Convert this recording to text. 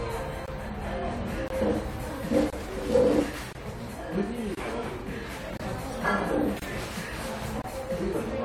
(no speech)